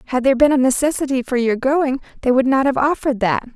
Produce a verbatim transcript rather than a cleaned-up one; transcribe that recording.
Had there been a necessity for your going, they would not have offered that.